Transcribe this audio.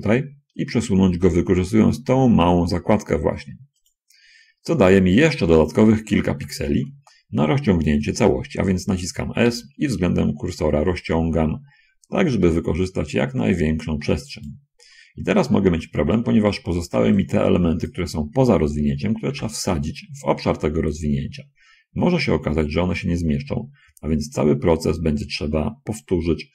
tutaj i przesunąć go, wykorzystując tą małą zakładkę właśnie. Co daje mi jeszcze dodatkowych kilka pikseli na rozciągnięcie całości, a więc naciskam S i względem kursora rozciągam, tak żeby wykorzystać jak największą przestrzeń. I teraz mogę mieć problem, ponieważ pozostały mi te elementy, które są poza rozwinięciem, które trzeba wsadzić w obszar tego rozwinięcia. Może się okazać, że one się nie zmieszczą, a więc cały proces będzie trzeba powtórzyć